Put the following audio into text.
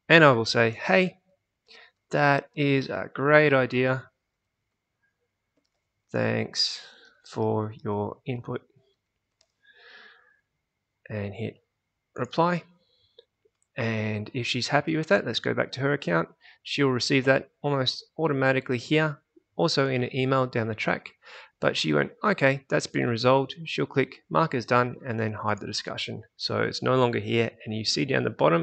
and I will say, hey, that is a great idea. Thanks for your input. And hit reply. And if she's happy with that, let's go back to her account. She'll receive that almost automatically here, also in an email down the track. But she went, okay, that's been resolved. She'll click mark as done and then hide the discussion. So it's no longer here, and you see down the bottom